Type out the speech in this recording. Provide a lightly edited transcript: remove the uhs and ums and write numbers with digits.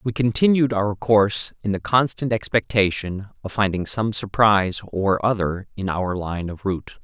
We continued our course in the constant expectation of finding some surprise or other in our line of route.